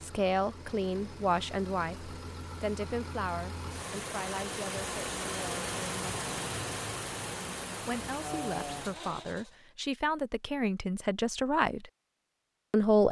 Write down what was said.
Scale, clean, wash and wipe. Then dip in flour and fry like the other fish in oil. When Elsie left her father, she found that the Carringtons had just arrived. Whole